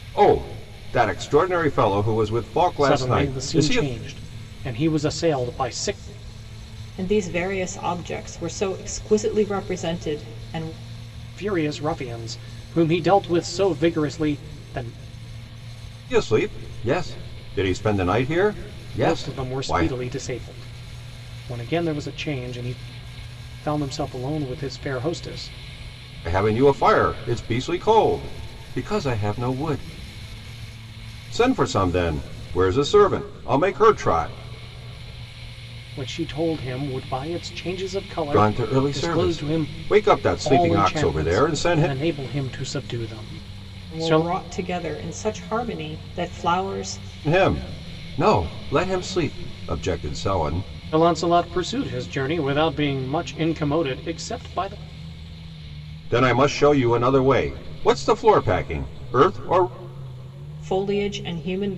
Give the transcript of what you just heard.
Oh, that extraordinary fellow who was with Falk last night. Suddenly the scene changed, and he was assailed by 6... And these various objects were so exquisitely represented and... furious ruffians, whom he dealt with so vigorously that... He asleep? Yes. Did he spend the night here? Yes. Most of them were speedily disabled. When again there was a change, and he found himself alone with his fair hostess. Haven't you a fire? It's beastly cold. Because I have no wood. Send for some then. Where's the servant? I'll make her try. What she told him would, by its changes of color, gone to early service. To him wake up that sleeping ox over there and send him... enable him to subdue them. Were wrought together in such harmony that flowers... Him. No, let him sleep, objected Selwyn. Sir Launcelot pursued his journey without being much incommoded, except by the... Then I must show you another way. What's the floor packing? Earth or... Foliage and human...